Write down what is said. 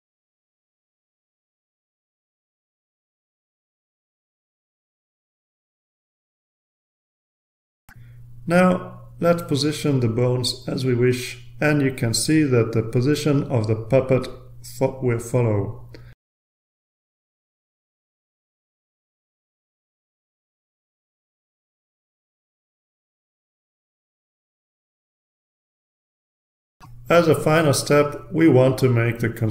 Now let's position the bones as we wish, and you can see that the position of the puppet will follow. As a final step, we want to make the